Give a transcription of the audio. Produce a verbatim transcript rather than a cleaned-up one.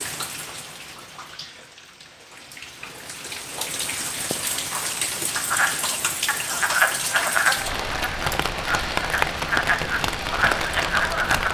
(no speech)